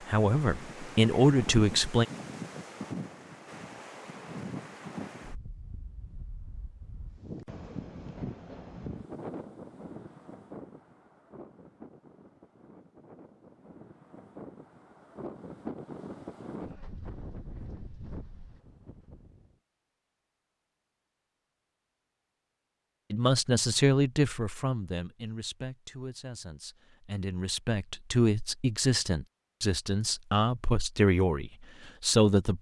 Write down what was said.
However, in order to explain it must necessarily differ from them in respect to its essence and in respect to its existence a posteriori, so that the